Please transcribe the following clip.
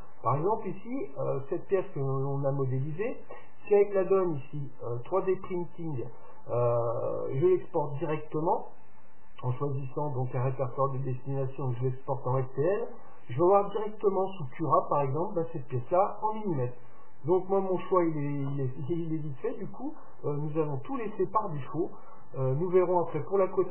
Par exemple ici, cette pièce que l'on a modélisée, si avec la donne ici, 3D Printing, je l'exporte directement, en choisissant donc un répertoire de destination, je l'exporte en STL, je vais voir directement sous Cura par exemple, cette pièce-là en millimètres. Donc moi mon choix il est vite fait, du coup nous allons tout laisser par défaut. Nous verrons après pour la côte